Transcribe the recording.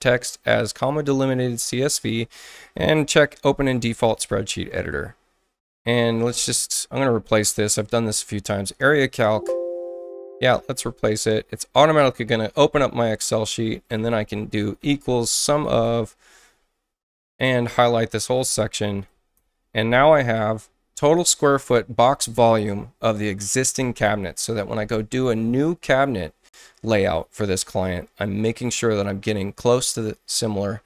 text as comma delimited CSV, and check open in default spreadsheet editor. And let's just, I'm going to replace this. I've done this a few times. Area calc. Yeah, let's replace it. It's automatically going to open up my Excel sheet, and then I can do equals sum of and highlight this whole section. And now I have total square foot box volume of the existing cabinet, so that when I go do a new cabinet layout for this client, I'm making sure that I'm getting close to the similar